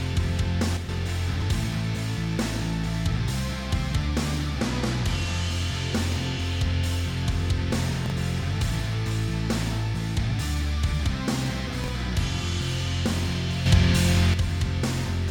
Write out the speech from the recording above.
(no speech)